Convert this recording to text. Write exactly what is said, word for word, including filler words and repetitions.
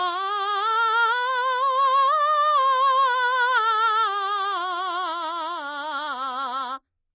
(no speech)